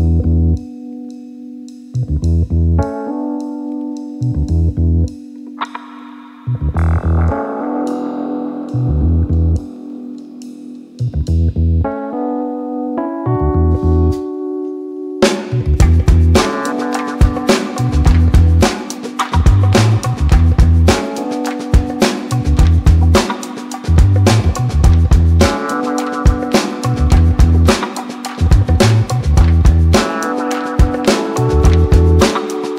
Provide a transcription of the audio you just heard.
(no speech)